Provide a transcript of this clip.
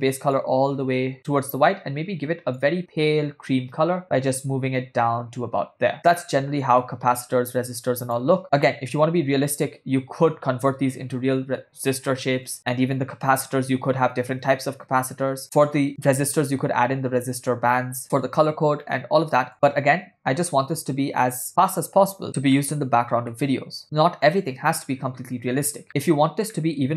base color all the way towards the white and maybe give it a very pale cream color by just moving it down to about there. That's generally how capacitors, resistors and all look. Again, if you want to be realistic, you could convert these into real resistor shapes, and even the capacitors, you could have different types of capacitors. For the resistors, you could add in the resistor bands for the color code and all of that. But again, I just want this to be as fast as possible to be used in the background of videos. Not everything has to be completely realistic. If you want this to be even